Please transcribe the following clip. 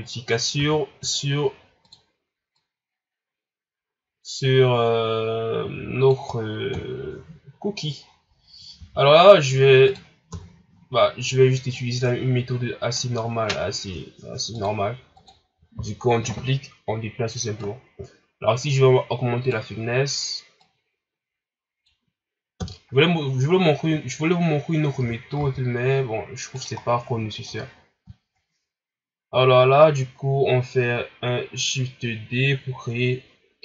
Modification sur notre cookie. Alors là, je vais juste utiliser une méthode assez normale, assez normale. Du coup, on duplique, on déplace tout simplement. Alors ici, je vais augmenter la thickness. Je voulais vous montrer une autre méthode, mais bon, je trouve que c'est pas trop nécessaire. Alors là, du coup, on fait un Shift D pour créer